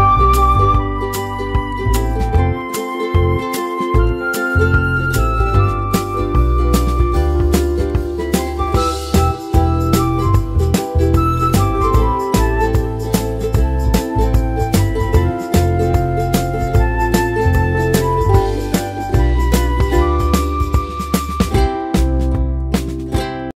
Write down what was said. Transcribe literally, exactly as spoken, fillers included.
(no speech)